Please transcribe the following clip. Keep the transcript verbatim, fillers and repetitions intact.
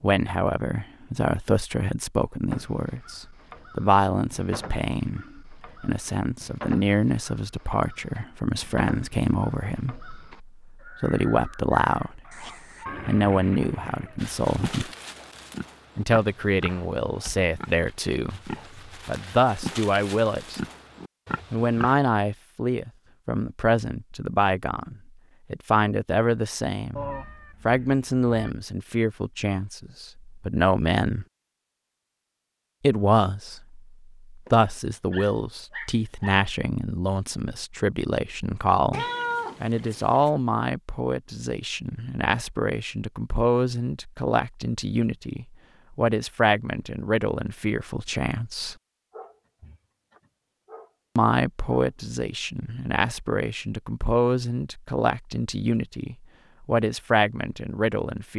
When, however, Zarathustra had spoken these words, the violence of his pain and a sense of the nearness of his departure from his friends came over him, so that he wept aloud, and no one knew how to console him. Until the creating will saith thereto, but thus do I will it. And when mine eye fleeth from the present to the bygone, it findeth ever the same, fragments and limbs and fearful chances, but no men. It was. Thus is the will's teeth-gnashing and lonesomest tribulation called, and it is all my poetization and aspiration to compose and to collect into unity what is fragment and riddle and fearful chance. My poetization and aspiration to compose and to collect into unity what is fragment and riddle and fearful